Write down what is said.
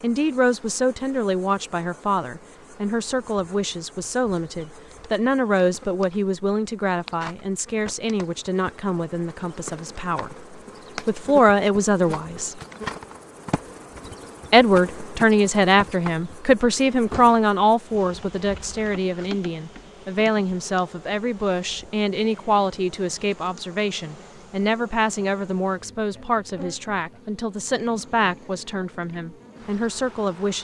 Indeed, Rose was so tenderly watched by her father, and her circle of wishes was so limited, that none arose but what he was willing to gratify, and scarce any which did not come within the compass of his power. With Flora it was otherwise. Edward, turning his head after him, could perceive him crawling on all fours with the dexterity of an Indian, availing himself of every bush and inequality to escape observation, and never passing over the more exposed parts of his track until the sentinel's back was turned from him, and her circle of wishes